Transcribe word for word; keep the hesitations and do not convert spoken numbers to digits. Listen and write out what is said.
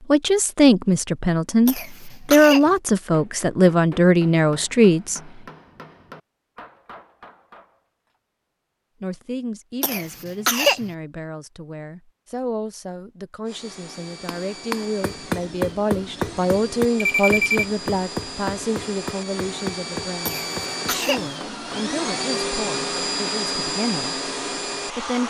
Why, just think, Mister Pendleton. There are lots of folks that live on dirty, narrow streets, nor things even as good as missionary barrels to wear. So also, the consciousness and the directing will may be abolished by altering the quality of the blood passing through the convolutions of the brain. Sure, and Gilbert is poor, at least to begin with. But then